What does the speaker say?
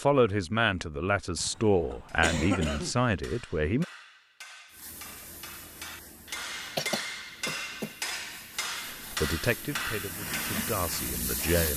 followed his man to the latter's store, and even inside it, where he... The detective paid a visit to Darcy in the jail.